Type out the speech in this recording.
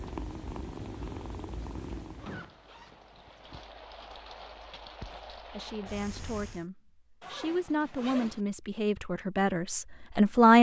As she advanced toward him, she was not the woman to misbehave toward her betters, and fly